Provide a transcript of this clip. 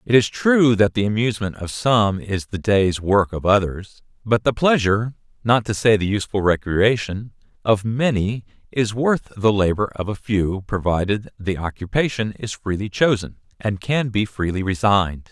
It is true that the amusement of some is the day's work of others, but the pleasure, not to say the useful recreation, of many is worth the labor of a few, provided the occupation is freely chosen and can be freely resigned.